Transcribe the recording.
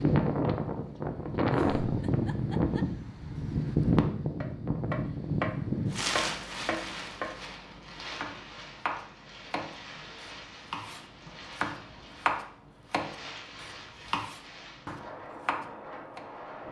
(no speech)